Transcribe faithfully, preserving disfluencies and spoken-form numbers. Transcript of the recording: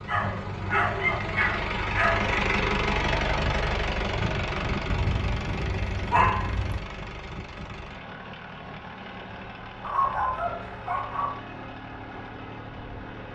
(no speech)